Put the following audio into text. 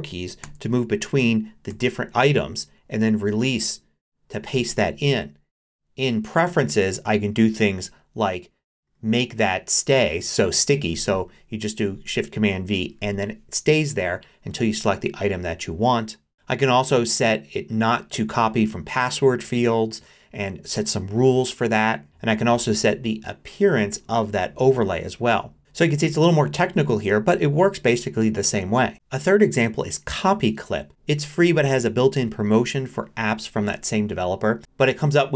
keys to move between the different items and then release to paste that in. In Preferences I can do things like make that stay so sticky. So you just do Shift Command V and then it stays there until you select the item that you want. I can also set it not to copy from password fields and set some rules for that. And I can also set the appearance of that overlay as well. So you can see it's a little more technical here, but it works basically the same way. A third example is Copy Clip. It's free but it has a built-in promotion for apps from that same developer. But it comes up